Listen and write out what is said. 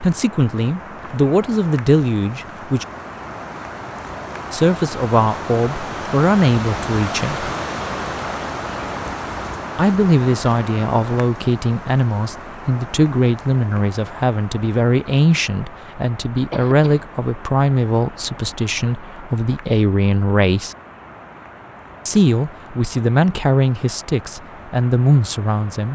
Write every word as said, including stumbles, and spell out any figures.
Consequently, the waters of the deluge, which the surface of our orb, were unable to reach it. I believe this idea of locating animals in the two great luminaries of heaven to be very ancient, and to be a relic of a primeval superstition of the Aryan race. Seal, we see the man carrying his sticks, and the moon surrounds him.